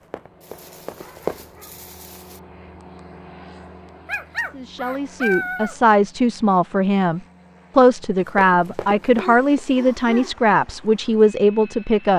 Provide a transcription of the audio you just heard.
This is Shelly's suit, a size too small for him. Close to the crab, I could hardly see the tiny scraps which he was able to pick up.